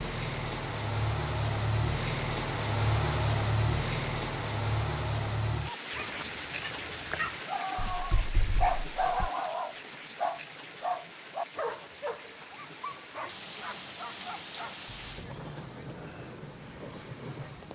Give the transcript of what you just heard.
(no speech)